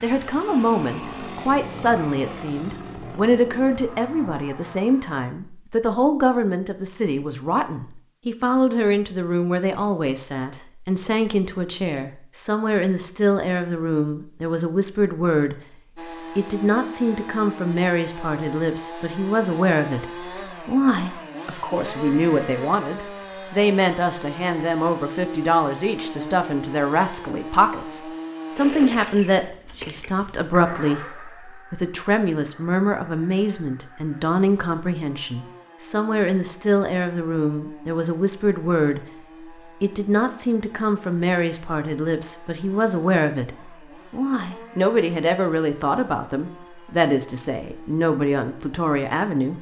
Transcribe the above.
There had come a moment, quite suddenly it seemed, when it occurred to everybody at the same time that the whole government of the city was rotten. He followed her into the room where they always sat, and sank into a chair. Somewhere in the still air of the room there was a whispered word. It did not seem to come from Mary's parted lips, but he was aware of it. Why? Of course we knew what they wanted. They meant us to hand them over $50 each to stuff into their rascally pockets. Something happened that... She stopped abruptly, with a tremulous murmur of amazement and dawning comprehension. Somewhere in the still air of the room there was a whispered word. It did not seem to come from Mary's parted lips, but he was aware of it. Why? Nobody had ever really thought about them. That is to say, nobody on Plutoria Avenue.